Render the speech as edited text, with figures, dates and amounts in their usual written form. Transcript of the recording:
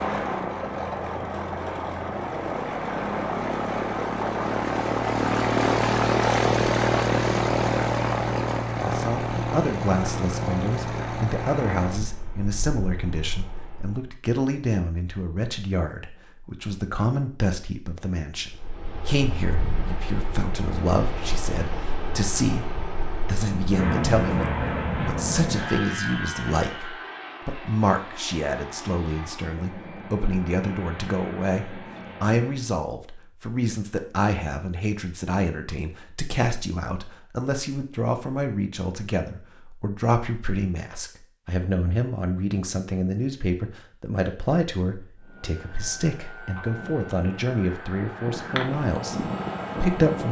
I saw the other glassless windows into other houses in a similar condition, and looked giddily down into a wretched yard, which was the common dust heap of the mansion. "Came here, you pure fountain of love," she said, "to see, as I began by telling you, what such a thing as you was like. But mark," she added, slowly and sternly, opening the other door to go away, "I am resolved, for reasons that I have and hatreds that I entertain, to cast you out, unless you withdraw from my reach altogether, or drop your pretty mask." I have known him, on reading something in the newspaper that might apply to her, take up his stick and go forth on a journey of 3 or 4 square miles, picked up from